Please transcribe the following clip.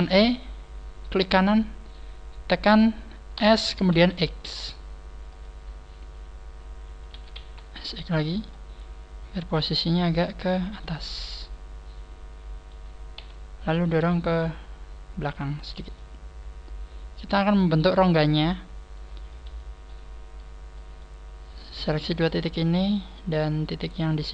E, klik kanan, tekan S kemudian X. SX lagi biar posisinya agak ke atas, lalu dorong ke belakang sedikit. Kita akan membentuk rongganya. Seleksi dua titik ini dan titik yang di sini.